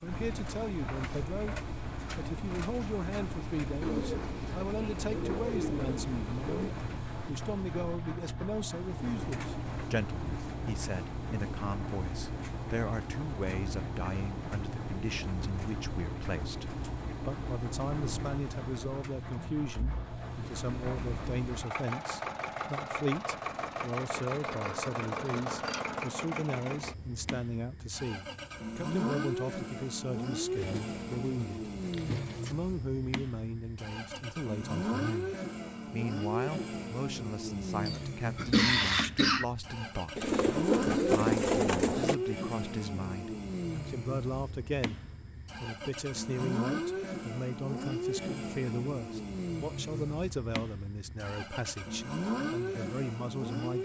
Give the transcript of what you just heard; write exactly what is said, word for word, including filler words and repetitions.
I'm here to tell you, Don Pedro, that if you will hold your hand for three days, I will undertake to raise the ransom you demand, which Don Miguel de Espinosa refuses. Gentlemen, he said, in a calm voice, there are two ways of dying under the conditions in which we are placed. But by the time the Spaniards have resolved their confusion into some order of dangerous offence, that fleet, well served by southerly breeze, will sweep the Narrows in standing out to sea. Captain Webb went off to give his surgeons scare for the wounded, among whom he remained engaged until late afternoon. Meanwhile, motionless and silent, Captain Needham stood lost in thought. An idea visibly crossed his mind. Captain Blood laughed again, on a bitter, sneering note that made Don Francisco fear the worst. What shall the night avail them in this narrow passage, under the very muzzles of my